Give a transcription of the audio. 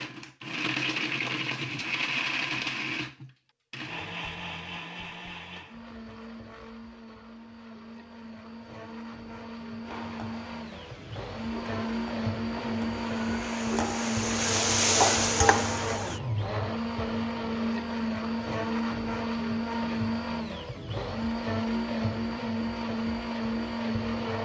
(no speech)